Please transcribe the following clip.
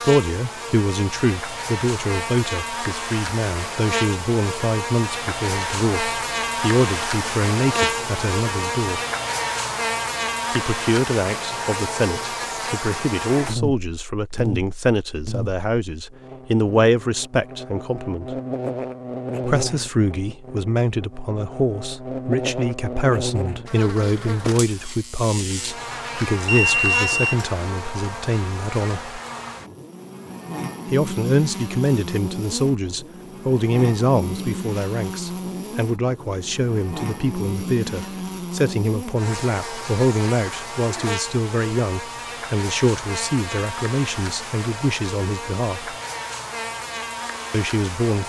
Claudia, who was in truth the daughter of Boter, his freed man, though she was born 5 months before his divorce, he ordered to be thrown naked at her mother's door. He procured an act of the Senate to prohibit all soldiers from attending senators at their houses in the way of respect and compliment. Crassus Frugi was mounted upon a horse richly caparisoned in a robe embroidered with palm leaves, because this was the second time of his obtaining that honour. He often earnestly commended him to the soldiers, holding him in his arms before their ranks, and would likewise show him to the people in the theatre, setting him upon his lap or holding him out whilst he was still very young, and was sure to receive their acclamations and good wishes on his behalf. Though she was born